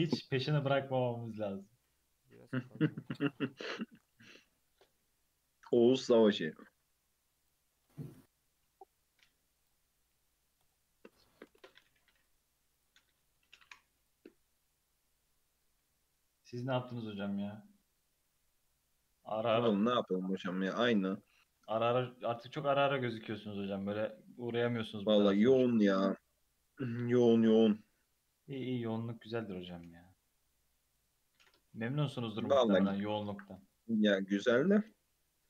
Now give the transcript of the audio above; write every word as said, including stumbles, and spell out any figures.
Hiç peşini bırakmamamız lazım. Oğuz Savaşı. Siz ne yaptınız hocam ya? Ara ara. Oğlum ne yapalım hocam ya? Aynı. Ara ara artık çok ara ara gözüküyorsunuz hocam. Böyle uğrayamıyorsunuz. Vallahi yoğun ya. Yoğun yoğun. İyi iyi, yoğunluk güzeldir hocam ya. Memnunsunuzdur muhtemelen yoğunluktan. Ya güzel de